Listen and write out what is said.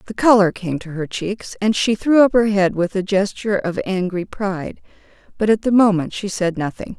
The color came to her cheeks, and she threw up her head with a gesture of angry pride. But at the moment she said nothing.